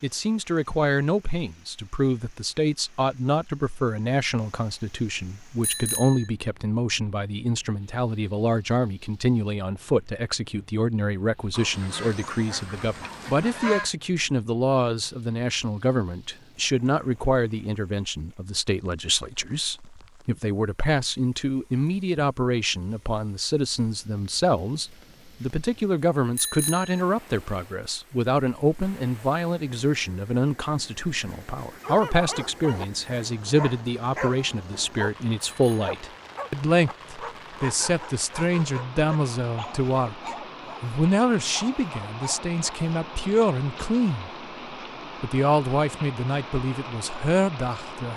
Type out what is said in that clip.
It seems to require no pains to prove that the states ought not to prefer a national constitution, which could only be kept in motion by the instrumentality of a large army continually on foot to execute the ordinary requisitions or decrees of the government. But if the execution of the laws of the national government should not require the intervention of the state legislatures, if they were to pass into immediate operation upon the citizens themselves, the particular governments could not interrupt their progress without an open and violent exertion of an unconstitutional power. Our past experience has exhibited the operation of this spirit in its full light. At length, they set the stranger damosel to work. Whenever she began, the stains came up pure and clean. But the old wife made the knight believe it was her daughter